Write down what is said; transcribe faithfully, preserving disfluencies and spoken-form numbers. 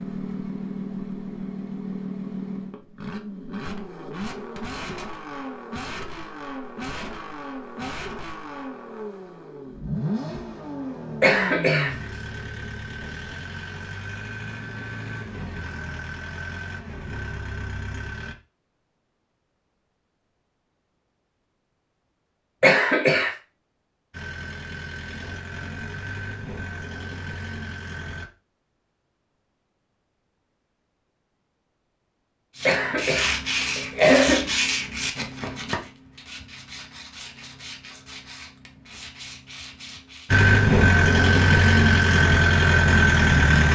(no speech)